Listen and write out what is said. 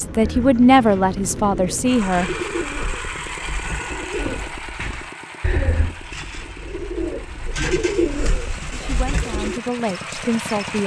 that he would never let his father see her. She went down to the lake to consult the